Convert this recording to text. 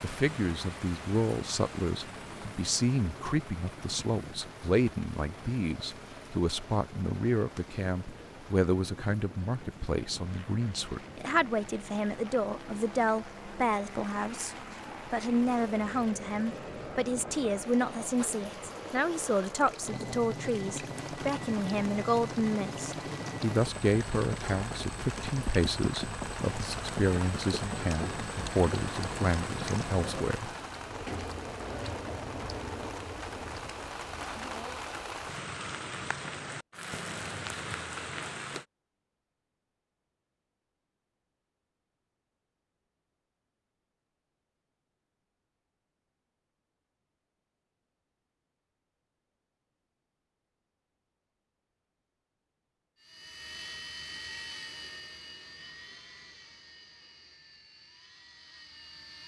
The figures of these rural settlers could be seen creeping up the slopes, laden like bees, to a spot in the rear of the camp where there was a kind of marketplace on the greensward. It had waited for him at the door of the dull, bare little house, but had never been a home to him. But his tears would not let him see it. Now he saw the tops of the tall trees, beckoning him in a golden mist. He thus gave her accounts at 15 paces of his experiences in camp, quarters in Flanders and elsewhere.